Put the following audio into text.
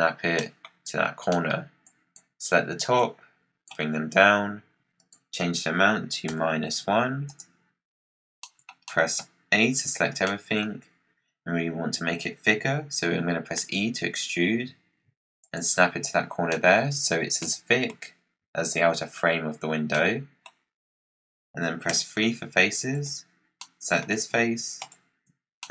snap it to that corner. Select the top, bring them down, change the amount to -1, press A to select everything, and we want to make it thicker, so I'm going to press E to extrude and snap it to that corner there so it's as thick as the outer frame of the window, and then press 3 for faces, select this face,